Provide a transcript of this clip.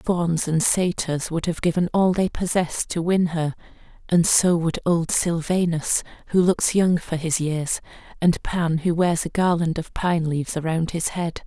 fauns and satyrs would have given all they possessed to win her, and so would old Silvanus, who looks young for his years, and Pan, who wears a garland of pine leaves around his head.